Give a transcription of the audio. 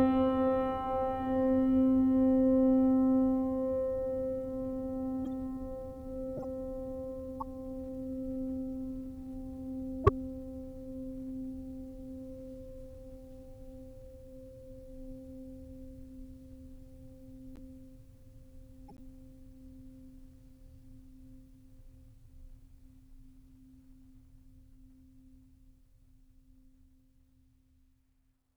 (no speech)